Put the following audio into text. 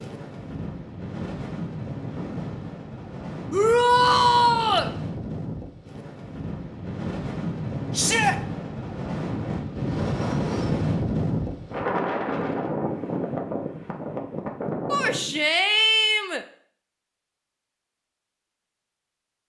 Shit! For shame!